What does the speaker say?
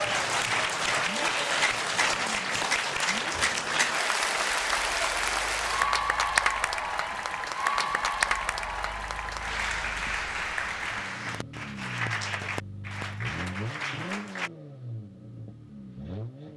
(no speech)